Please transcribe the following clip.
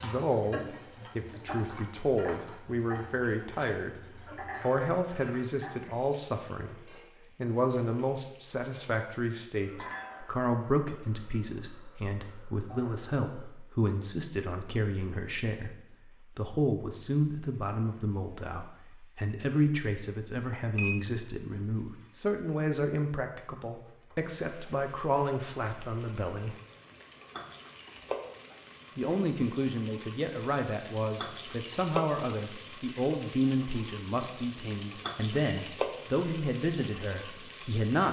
though, if the truth be told, we were very tired. Our health had resisted all suffering, and was in a most satisfactory state. Carl broke it into pieces, and, with Lilith's help, who insisted on carrying her share, the whole was soon at the bottom of the Moldau, and every trace of its ever having existed removed. Certain ways are impracticable, except by crawling flat on the belly. The only conclusion they could yet arrive at was that somehow or other the old demon Peter must be tamed. And then, though he had visited her, he had not